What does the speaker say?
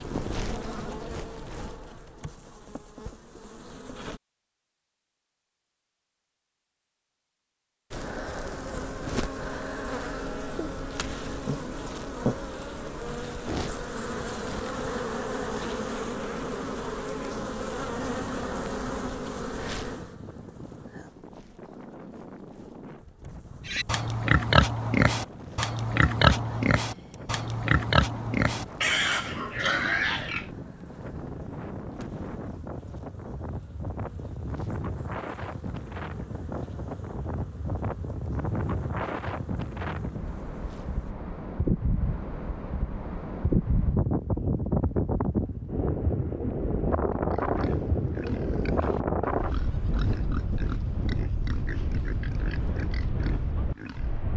(no speech)